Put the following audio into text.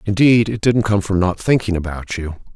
Indeed, it didn't come from not thinking about you.